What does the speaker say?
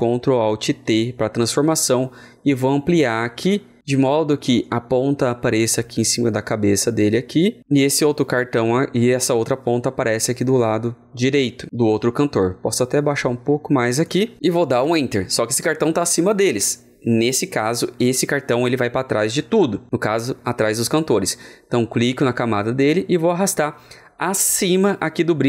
Ctrl Alt T para transformação e vou ampliar aqui de modo que a ponta apareça aqui em cima da cabeça dele aqui e esse outro cartão e essa outra ponta aparece aqui do lado direito do outro cantor. Posso até baixar um pouco mais aqui e vou dar um Enter, só que esse cartão está acima deles. Nesse caso, esse cartão ele vai para trás de tudo, no caso, atrás dos cantores. Então, clico na camada dele e vou arrastar acima aqui do brinco